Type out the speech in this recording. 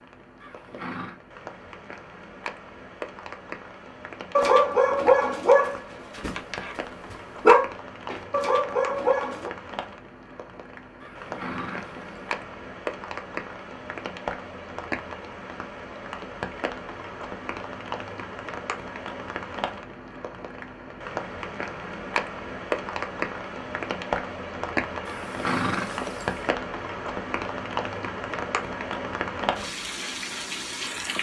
(no speech)